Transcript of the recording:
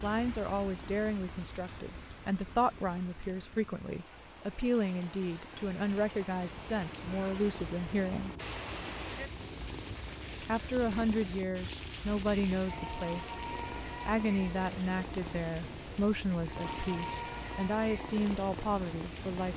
Lines are always daringly constructed, and the thought rhyme appears frequently, appealing, indeed, to an unrecognized sense more elusive than hearing. After 100 years, nobody knows the place, agony that enacted there, motionless as peace, and I esteemed all poverty for life